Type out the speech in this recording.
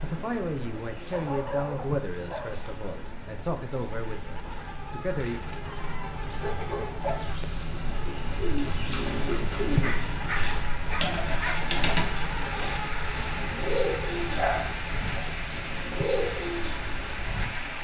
If I were you, I'd carry it down to Weatherill first of all, and talk it over with them. Together you...